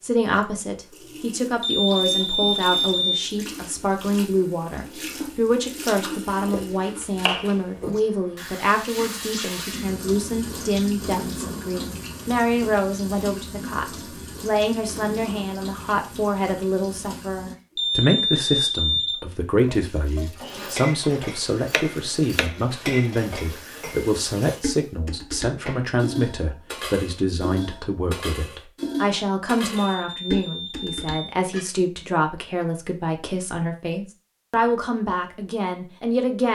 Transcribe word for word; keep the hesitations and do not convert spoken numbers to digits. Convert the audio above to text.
Sitting opposite, he took up the oars and pulled out over the sheet of sparkling blue water, through which at first the bottom of white sand glimmered wavily, but afterwards deepened to translucent, dim depths of green. Marion rose and went over to the cot, laying her slender hand on the hot forehead of the little sufferer. To make the system of the greatest value, some sort of selective receiver must be invented that will select signals sent from a transmitter that is designed to work with it. I shall come tomorrow afternoon, he said, as he stooped to drop a careless goodbye kiss on her face. But I will come back again and yet again